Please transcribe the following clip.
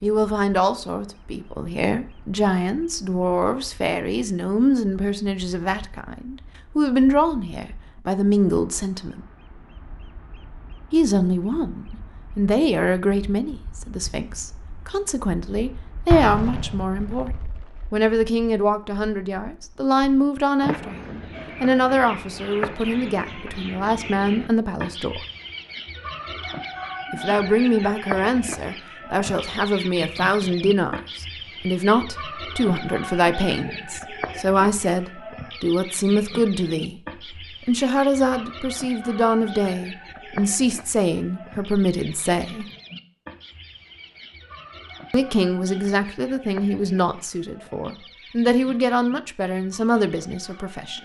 You will find all sorts of people here, giants, dwarves, fairies, gnomes, and personages of that kind, who have been drawn here by the mingled sentiment. He is only one, and they are a great many, said the Sphinx. Consequently, they are much more important. Whenever the king had walked 100 yards, the line moved on after him, and another officer was put in the gap between the last man and the palace door. If thou bring me back her answer, thou shalt have of me 1,000 dinars, and if not, 200 for thy pains. So I said, do what seemeth good to thee. And Scheherazade perceived the dawn of day, and ceased saying her permitted say. The king was exactly the thing he was not suited for, and that he would get on much better in some other business or profession.